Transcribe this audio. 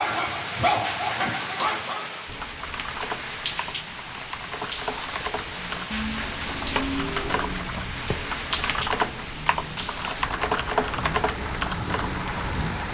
(no speech)